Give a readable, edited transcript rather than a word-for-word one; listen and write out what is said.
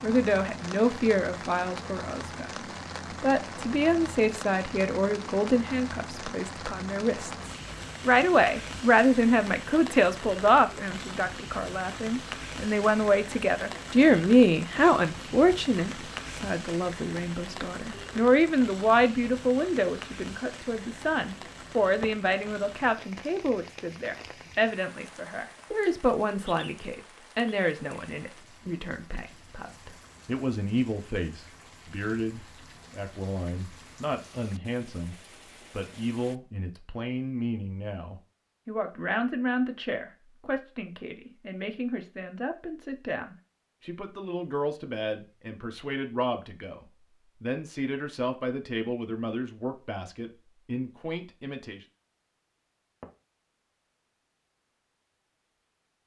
Rigaudeau had no fear of Files or Ozga, but to be on the safe side he had ordered golden handcuffs placed upon their wrists. "Right away, rather than have my coattails pulled off," answered Dr. Carr, laughing, and they went away together. "Dear me, how unfortunate," sighed the lovely Rainbow's daughter. "Nor even the wide, beautiful window which had been cut toward the sun, or the inviting little couch and table which stood there, evidently for her." "There is but one slimy cave, and there is no one in it," returned Peg, positively. It was an evil face, bearded, aquiline, not unhandsome, but evil in its plain meaning now. He walked round and round the chair, questioning Katy, and making her stand up and sit down. She put the little girls to bed and persuaded Rob to go, then seated herself by the table with her mother's work basket in quaint imitation.